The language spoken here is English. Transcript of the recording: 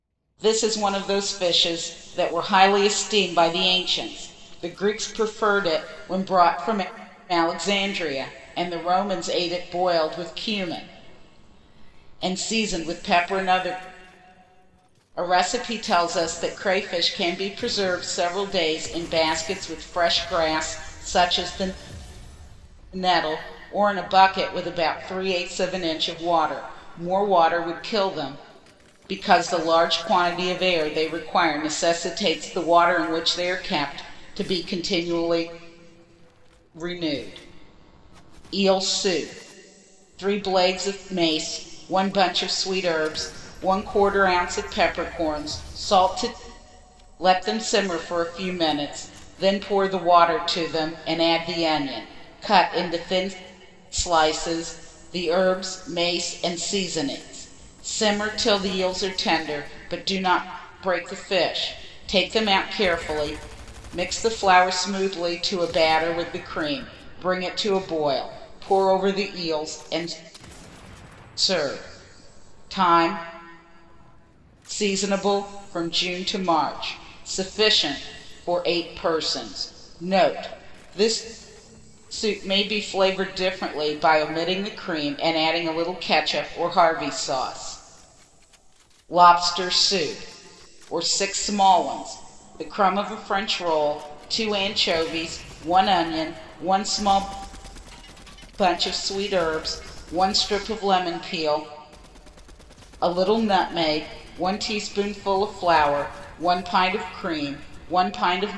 This is one of those fishes that were highly esteemed by the ancients. The Greeks preferred it when brought from Alexandria, and the Romans ate it boiled with cumin and seasoned with pepper and other. A recipe tells us that crayfish can be preserved several days in baskets with fresh grass, such as the nettle, or in a bucket with about 3/8 of an inch of water. More water would kill them, because the large quantity of air they require necessitates the water in which they are kept to be continually renewed. Eel soup. 3 blades of mace, 1 bunch of sweet herbs, 1/4 ounce of peppercorns, salt to let them simmer for a few minutes, then pour the water to them and add the onion, cut into thin slices, the herbs, mace, and seasonings. Simmer till the eels are tender, but do not break the fish. Take them out carefully. Mix the flour smoothly to a batter with the cream. Bring it to a boil. Pour over the eels and serve. Time: seasonable from June to March. Sufficient for 8 persons. Note: this soup may be flavored differently by omitting the cream and adding a little ketchup or Harvey's sauce. Lobster soup, or 6 small ones. The crumb of a French roll, 2 anchovies, 1 onion, 1 small bunch of sweet herbs, 1 strip of lemon peel, a little nutmeg, 1 teaspoonful of flour, 1 pint of cream, 1 pint of